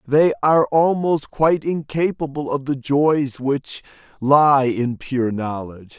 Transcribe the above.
They are almost quite incapable of the joys which lie in pure knowledge.